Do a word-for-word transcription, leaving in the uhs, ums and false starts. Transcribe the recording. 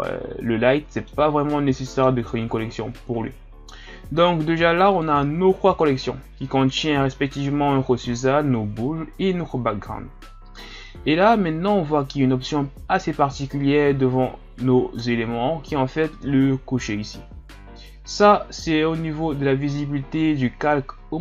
euh, le light, c'est pas vraiment nécessaire de créer une collection pour lui. Donc déjà là, on a nos trois collections qui contiennent respectivement notre Susan, nos boules et notre background. Et là, maintenant, on voit qu'il y a une option assez particulière devant nos éléments qui est en fait le cocher ici. Ça, c'est au niveau de la visibilité du calque